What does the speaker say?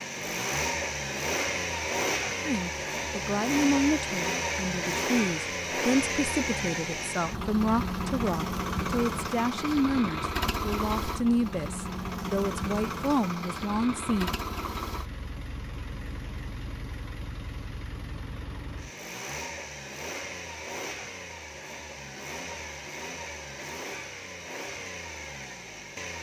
The gliding among the trail under the trees thence precipitated itself from rock to rock till its dashing murmurs were lost in the abyss, though its white foam was long seen.